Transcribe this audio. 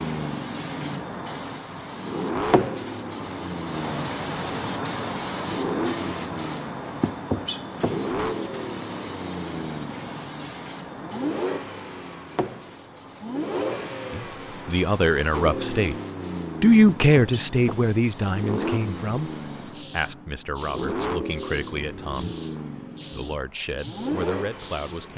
The other in a rough state. "Do you care to state where these diamonds came from?" asked Mr. Roberts, looking critically at Tom. "The large shed where the Red Cloud was kept."